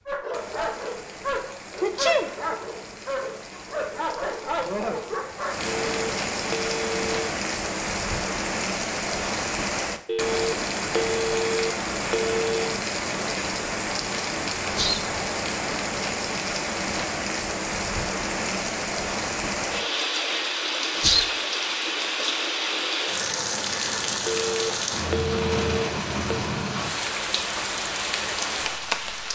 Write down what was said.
Tucci!